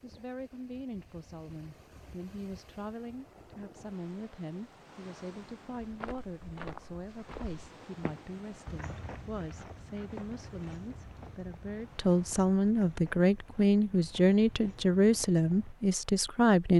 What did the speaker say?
It was very convenient for Solomon. When he was traveling to have someone with him, he was able to find water in whatsoever place he might be resting. It was, say the Muslims, that a bird told Solomon of the great queen whose journey to Jerusalem is described in